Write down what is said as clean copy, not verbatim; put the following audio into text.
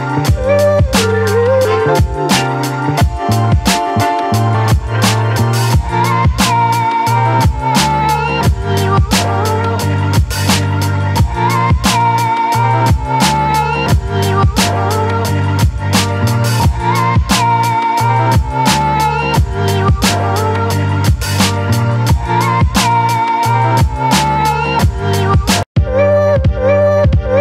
(no speech)